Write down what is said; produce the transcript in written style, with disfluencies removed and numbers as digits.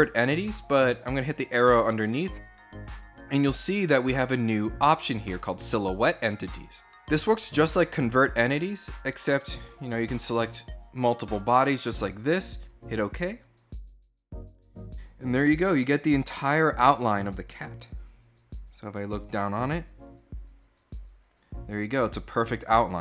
entities, but I'm gonna hit the arrow underneath, and you'll see that we have a new option here called silhouette entities. This works just like convert entities, except, you know, you can select multiple bodies just like this, hit OK. And there you go, you get the entire outline of the cat. So if I look down on it, there you go, it's a perfect outline.